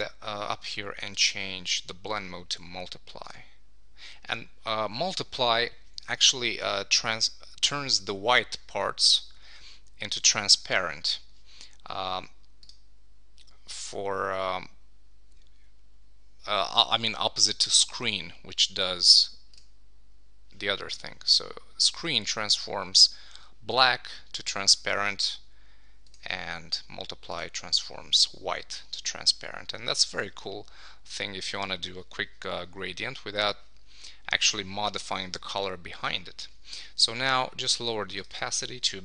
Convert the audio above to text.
up here and change the blend mode to multiply. And multiply actually turns the white parts into transparent. I mean opposite to screen, which does the other thing. So screen transforms black to transparent, and multiply transforms white to transparent. And that's a very cool thing if you want to do a quick gradient without actually modifying the color behind it. So now just lower the opacity to